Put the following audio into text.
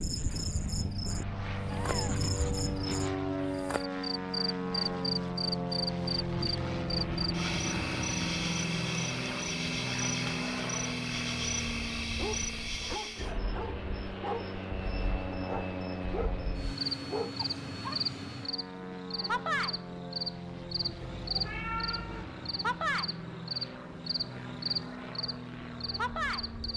(no speech)